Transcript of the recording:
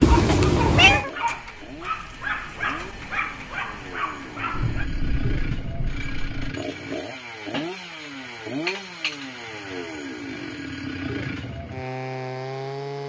(no speech)